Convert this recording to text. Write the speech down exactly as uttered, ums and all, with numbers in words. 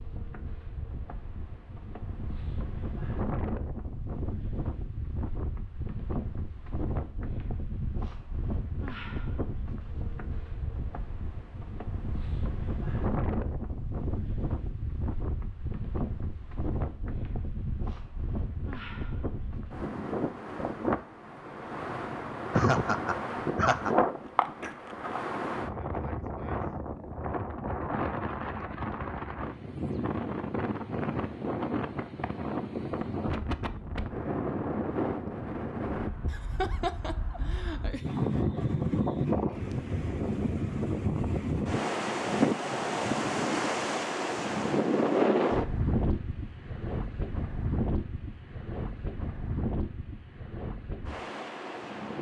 (no speech)